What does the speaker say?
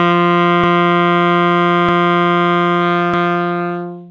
(no speech)